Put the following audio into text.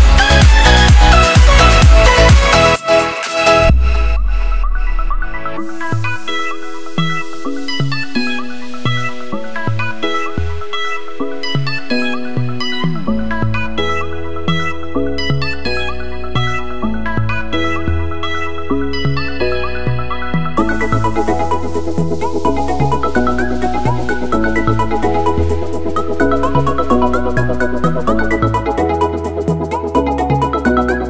(no speech)